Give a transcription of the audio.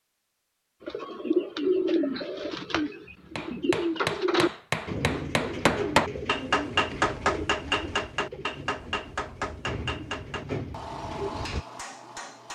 (no speech)